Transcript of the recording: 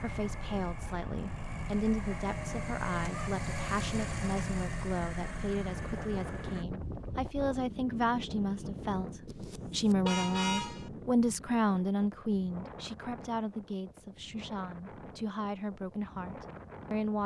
Her face paled slightly, and into the depths of her eyes leapt a passionate, mesmeric glow that faded as quickly as it came. I feel as I think Vashti must have felt, she murmured aloud. When discrowned and unqueened, she crept out of the gates of Shushan to hide her broken heart, wherein